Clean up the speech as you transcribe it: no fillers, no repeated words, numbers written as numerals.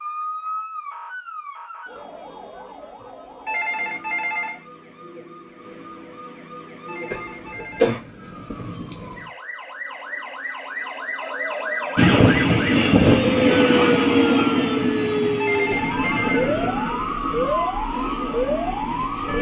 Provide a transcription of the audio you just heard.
(no speech)